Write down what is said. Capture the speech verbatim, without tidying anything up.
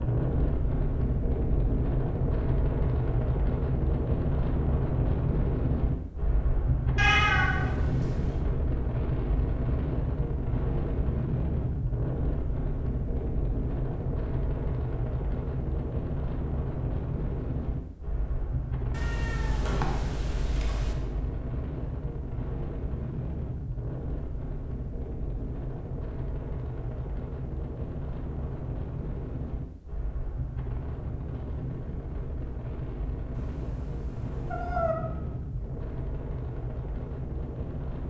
(no speech)